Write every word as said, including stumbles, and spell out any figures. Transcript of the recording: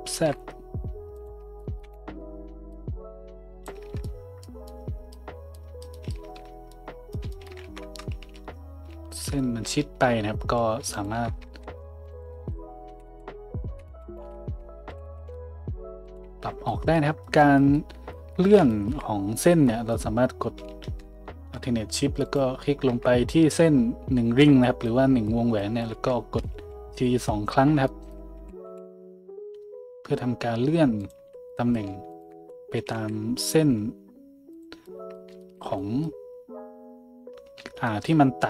set.เส้นมันชิดไปนะครับก็สามารถปรับออกได้นะครับการเลื่อนของเส้นเนี่ยเราสามารถกด Alternate Shift แล้วก็คลิกลงไปที่เส้นหนึ่งริงนะครับหรือว่าหนึ่งวงแหวนเนี่ยแล้วก็กดทีสองครั้งนะครับเพื่อทำการเลื่อนตำแหน่งไปตามเส้นของอ่าที่มันตัด